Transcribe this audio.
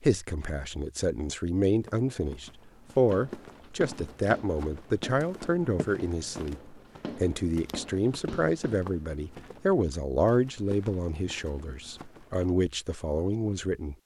His compassionate sentence remained unfinished, for, just at that moment, the child turned over in his sleep, and to the extreme surprise of everybody, there was a large label on his shoulders, on which the following was written: